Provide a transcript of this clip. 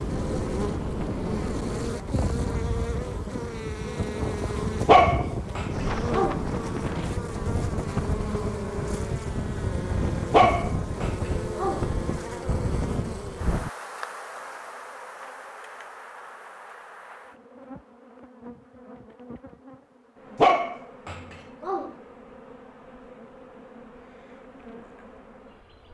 (no speech)